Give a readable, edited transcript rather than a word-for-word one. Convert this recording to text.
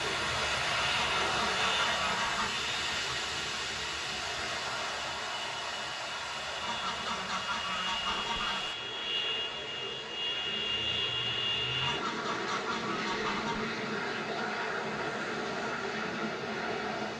(no speech)